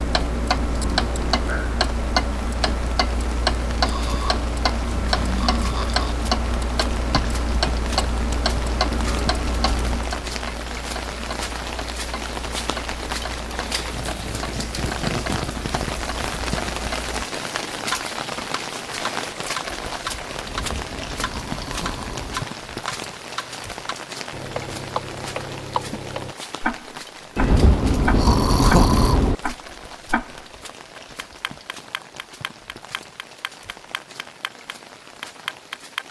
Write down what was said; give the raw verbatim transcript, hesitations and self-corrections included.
(no speech)